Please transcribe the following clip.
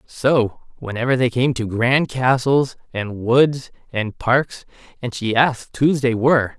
So, whenever they came to grand castles and woods and parks, and she asked whose they were,